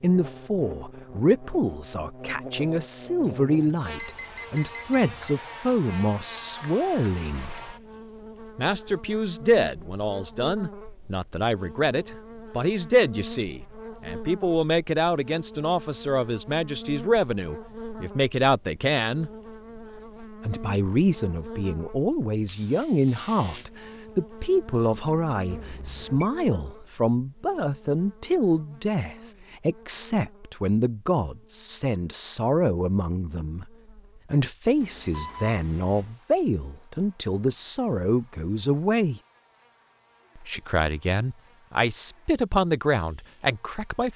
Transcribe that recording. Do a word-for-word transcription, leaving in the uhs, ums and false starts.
In the fore, ripples are catching a silvery light, and threads of foam are swirling. Master Pew's dead when all's done. Not that I regret it, but he's dead, you see, and people will make it out against an officer of His Majesty's revenue, if make it out they can. And by reason of being always young in heart, the people of Horai smile from birth until death, except when the gods send sorrow among them, and faces then are veiled until the sorrow goes away. She cried again. I spit upon the ground and crack my